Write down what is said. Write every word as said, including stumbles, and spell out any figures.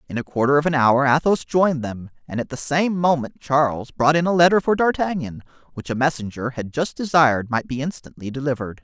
In a quarter of an hour Athos joined them, and at the same moment Charles brought in a letter for D'Artagnan, which a messenger had just desired might be instantly delivered.